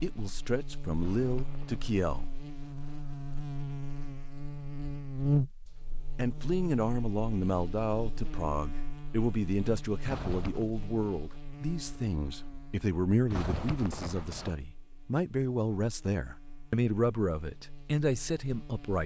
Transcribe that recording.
It will stretch from Lille to Kiel. And fleeing an arm along the Moldau to Prague, it will be the industrial capital of the old world. These things, if they were merely the grievances of the study, might very well rest there. I made rubber of it, and I set him upright.